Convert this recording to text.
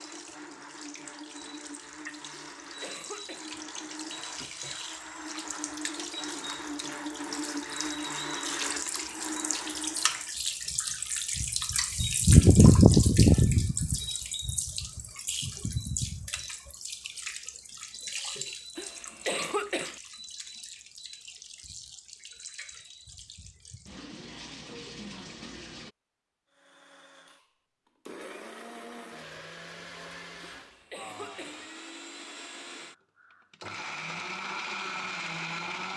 (no speech)